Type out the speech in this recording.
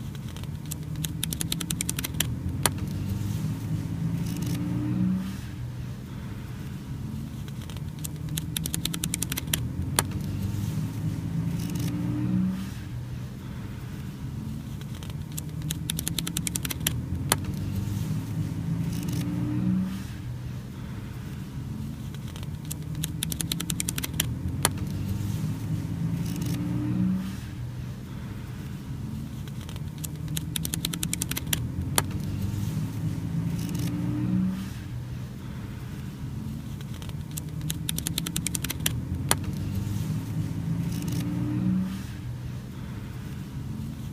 (no speech)